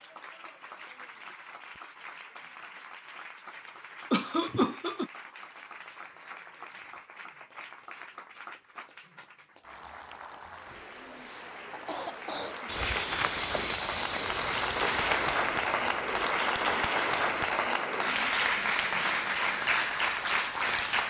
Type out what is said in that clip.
(no speech)